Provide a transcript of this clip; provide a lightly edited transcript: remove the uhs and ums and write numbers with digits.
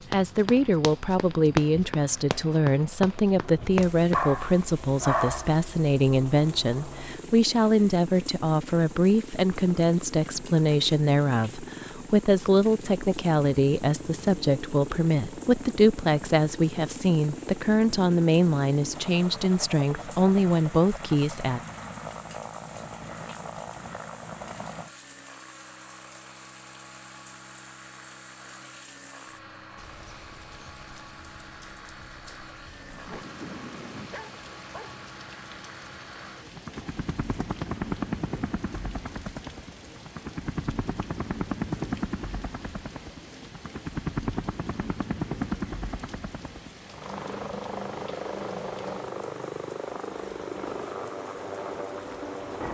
As the reader will probably be interested to learn something of the theoretical principles of this fascinating invention, we shall endeavor to offer a brief and condensed explanation thereof, with as little technicality as the subject will permit. With the duplex, as we have seen, the current on the main line is changed in strength only when both keys at